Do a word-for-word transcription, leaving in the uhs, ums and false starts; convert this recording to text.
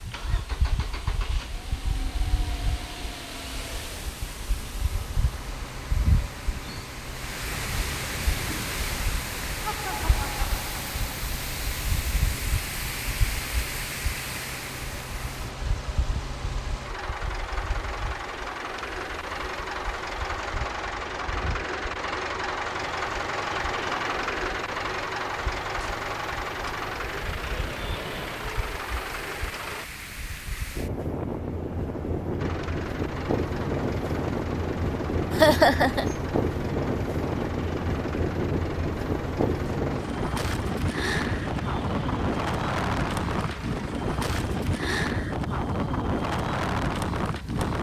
(no speech)